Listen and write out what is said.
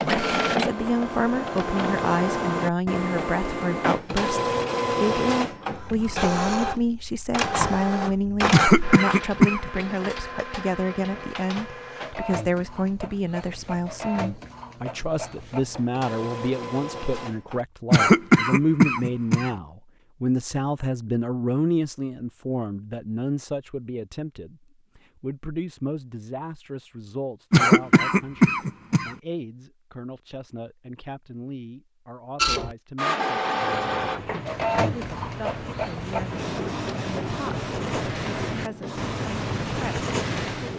said the young farmer, opening her eyes and drawing in her breath for an outburst. Gabriel, will you stay on with me? She said, smiling winningly, not troubling to bring her lips quite together again at the end, because there was going to be another smile soon. I trust that this matter will be at once put in a correct light. The movement made now, when the South has been erroneously informed that none such would be attempted, would produce most disastrous results throughout our country. My aides, Colonel Chestnut and Captain Lee, are authorized to make such